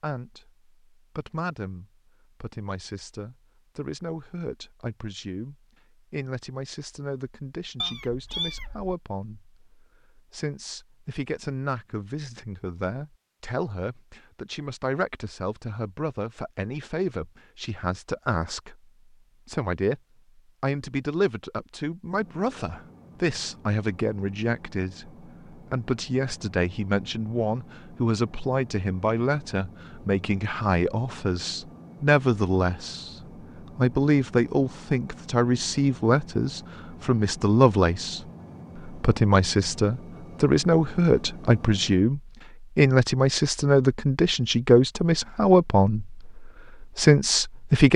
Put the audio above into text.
"Aunt, but madam," put in my sister, "there is no hurt, I presume, in letting my sister know the condition she goes to Miss Howe upon, since if he gets a knack of visiting her there, tell her that she must direct herself to her brother for any favour she has to ask. So, my dear, I am to be delivered up to my brother. This I have again rejected, and but yesterday he mentioned one who has applied to him by letter, making high offers. Nevertheless, I believe they all think that I receive letters from Mr. Lovelace," put in my sister. "There is no hurt, I presume, in letting my sister know the condition she goes to Miss Howe upon, since if he